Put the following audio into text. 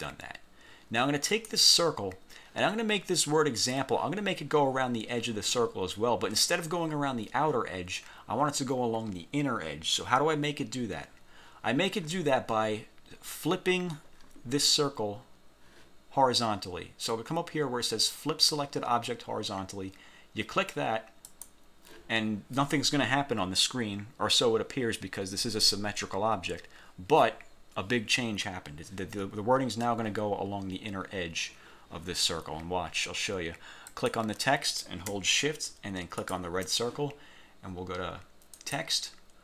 done that. Now I'm going to take this circle, and I'm going to make this word example. I'm going to make it go around the edge of the circle as well, but instead of going around the outer edge, I want it to go along the inner edge. So how do I make it do that? I make it do that by flipping this circle horizontally. So we come up here where it says flip selected object horizontally. You click that, and nothing's going to happen on the screen, or so it appears, because this is a symmetrical object. But a big change happened. The wording's now going to go along the inner edge of this circle. And watch, I'll show you. Click on the text and hold Shift, and then click on the red circle, and we'll go to text.